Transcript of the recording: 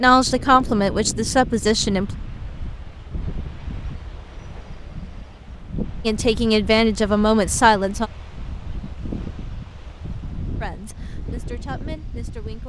acknowledge the compliment which the supposition implies in taking advantage of a moment's silence on friends. Mr. Tupman, Mr. Winkle.